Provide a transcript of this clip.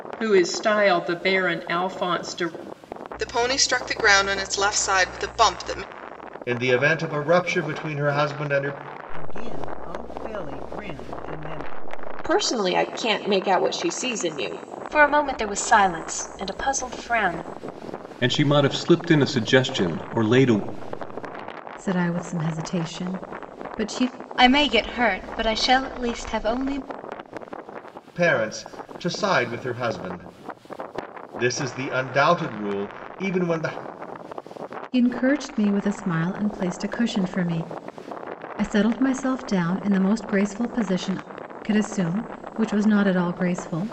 who is styled the Baron Alphonse de... The pony struck the ground on its left side with a bump that... In the event of a rupture between her husband and her... Again, Aunt Billy grinned and then... Personally, I can't make out what she sees in you. For a moment there was silence and a puzzled frown. And she might have slipped in a suggestion or laid a... said I with some hesitation. But she... I may get hurt, but I shall at least have only... parents to side with her husband. This is the undoubted rule, even when the... He encouraged me with a smile and placed a cushion for me. I settled myself down in the most graceful position I could assume, which was not at all graceful.